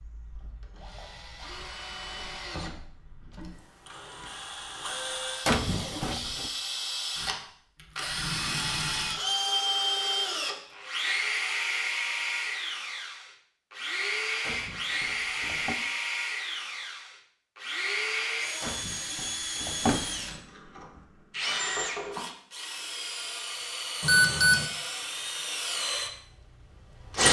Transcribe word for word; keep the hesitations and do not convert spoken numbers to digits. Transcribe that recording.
(no speech)